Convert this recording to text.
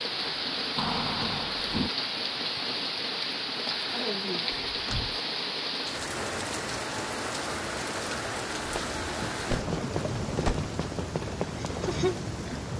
(no speech)